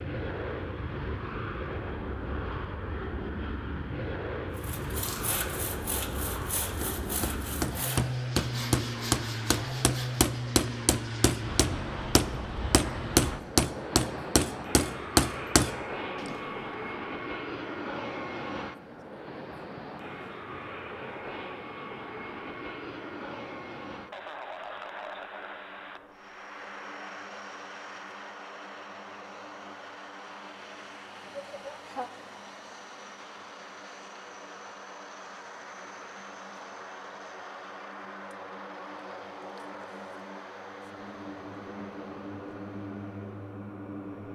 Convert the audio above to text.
(no speech)